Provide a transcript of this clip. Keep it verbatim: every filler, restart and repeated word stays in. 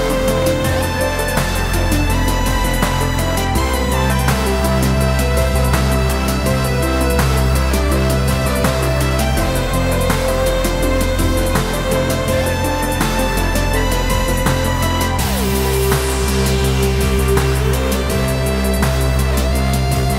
(no speech)